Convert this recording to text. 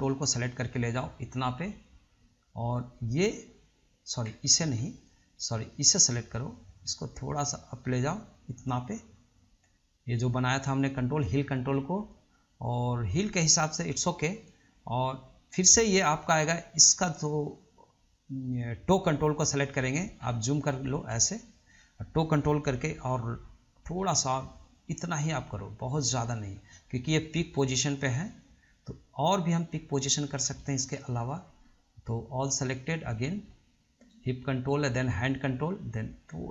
Toll को select करके ले जाओ इतना पे, और ये इसे नहीं, इसे सेलेक्ट करो, इसको थोड़ा सा अप ले जाओ इतना पे। ये जो बनाया था हमने कंट्रोल, हिल कंट्रोल को, और हिल के हिसाब से इट्स ओके। और फिर से ये आपका आएगा, इसका तो टो कंट्रोल को सेलेक्ट करेंगे, आप जूम कर लो ऐसे, टो कंट्रोल करके, और थोड़ा सा इतना ही आप करो, बहुत ज़्यादा नहीं, क्योंकि ये पीक पोजीशन पे है। तो और भी हम पीक पोजीशन कर सकते हैं इसके अलावा। तो all selected, again hip control है, देन हैंड कंट्रोल, देन